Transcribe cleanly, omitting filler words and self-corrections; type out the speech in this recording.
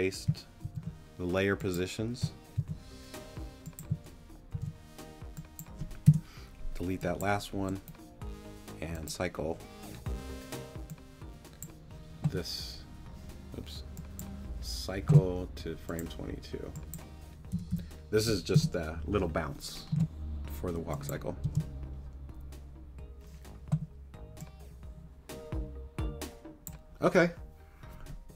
paste the layer positions. Delete that last one and cycle this, cycle to frame 22. This is just a little bounce for the walk cycle. Okay,